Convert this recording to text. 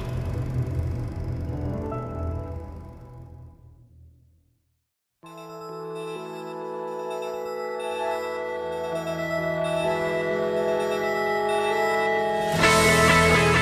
(no speech)